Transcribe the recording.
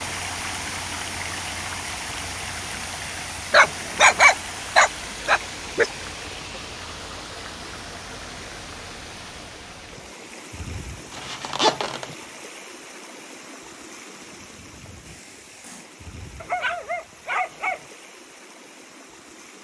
(no speech)